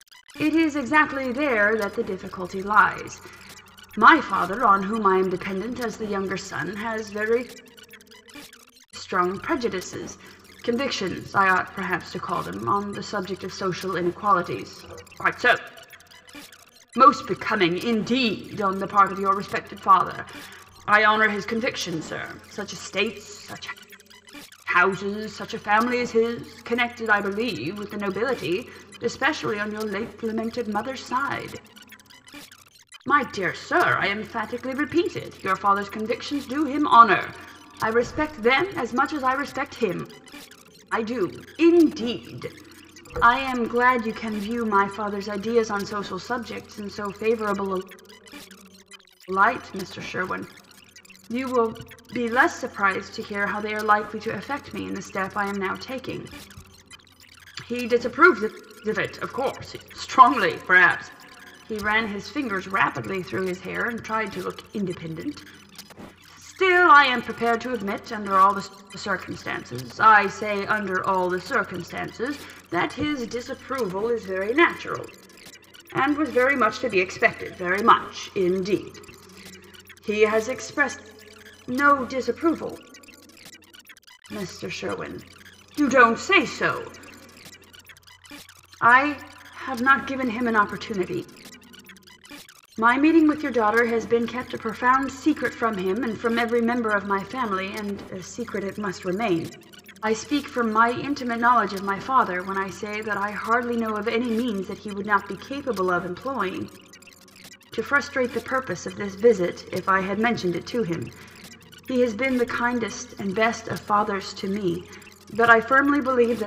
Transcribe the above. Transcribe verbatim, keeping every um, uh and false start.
It is exactly there that the difficulty lies. My father, on whom I am dependent as the younger son, has very strong prejudices, convictions, I ought perhaps to call them, on the subject of social inequalities. Quite so. Most becoming, indeed, on the part of your respected father. I honor his convictions, sir. Such estates, such houses, such a family as his, connected, I believe, with the nobility, especially on your late lamented mother's side. My dear sir, I emphatically repeat it. Your father's convictions do him honor. I respect them as much as I respect him. I do, indeed. I am glad you can view my father's ideas on social subjects in so favorable a light, Mister Sherwin. You will be less surprised to hear how they are likely to affect me in the step I am now taking. He disapproves of it, of course, strongly, perhaps. He ran his fingers rapidly through his hair and tried to look independent. Still, I am prepared to admit, under all the circumstances, I say under all the circumstances, that his disapproval is very natural, and was very much to be expected, very much, indeed. He has expressed no disapproval, Mister Sherwin. You don't say so. I have not given him an opportunity. My meeting with your daughter has been kept a profound secret from him and from every member of my family, and a secret it must remain. I speak from my intimate knowledge of my father when I say that I hardly know of any means that he would not be capable of employing to frustrate the purpose of this visit if I had mentioned it to him. He has been the kindest and best of fathers to me, but I firmly believe that